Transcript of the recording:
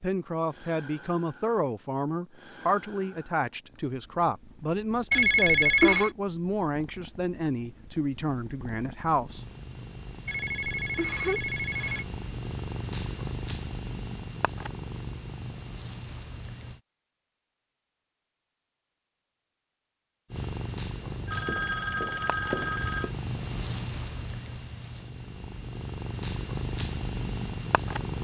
Pencroft had become a thorough farmer, heartily attached to his crop, but it must be said that Herbert was more anxious than any to return to Granite House.